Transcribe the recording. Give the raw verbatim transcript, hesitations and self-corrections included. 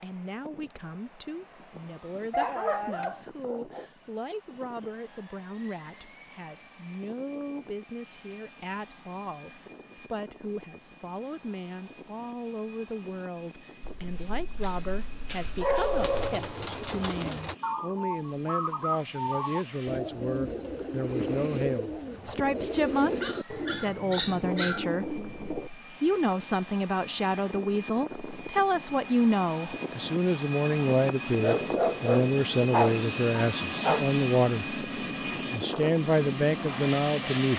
And now we come to Nibbler the House Mouse, who, like Robert the Brown Rat, has no business here at all, but who has followed man all over the world, and like Robber, has become a pest to man. Only in the land of Goshen, where the Israelites were, there was no hail. Striped Chipmunk, said Old Mother Nature, you know something about Shadow the Weasel. Tell us what you know. As soon as the morning light appeared, the men were sent away with their asses on the water and stand by the bank of the Nile to meet